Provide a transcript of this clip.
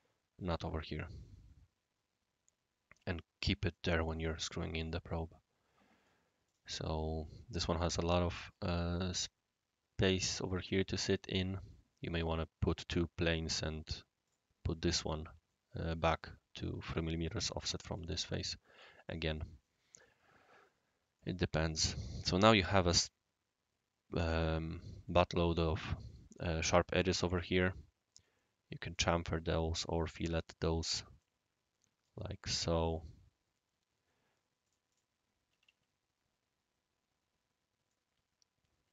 not over here. And keep it there when you're screwing in the probe. So this one has a lot of space over here to sit in. You may want to put 2 planes and put this one back to 3 millimeters offset from this face. Again, it depends. So now you have a buttload of sharp edges over here. You can chamfer those or fillet those like so.